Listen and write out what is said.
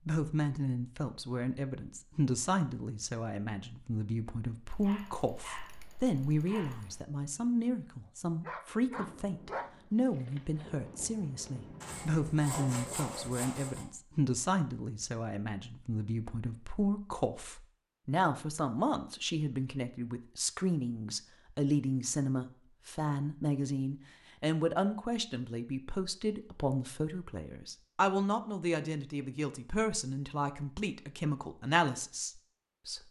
Both Manton and Phelps were in evidence, decidedly so I imagine from the viewpoint of poor Koff. Then we realized that by some miracle, some freak of fate, no one had been hurt seriously. Both Manton and Phelps were in evidence, decidedly so I imagine from the viewpoint of poor Koff. Now for some months she had been connected with Screenings, a leading cinema fan magazine, and would unquestionably be posted upon the photo players. I will not know the identity of the guilty person until I complete a chemical analysis.